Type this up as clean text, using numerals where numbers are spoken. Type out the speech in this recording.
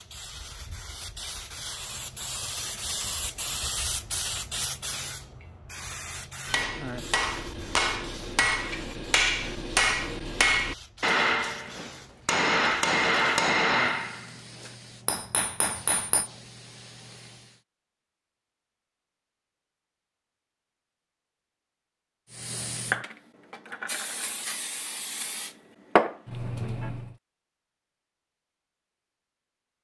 Alright.